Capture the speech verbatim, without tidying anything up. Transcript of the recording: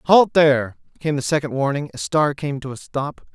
"Halt there!" came the second warning as Star came to a stop.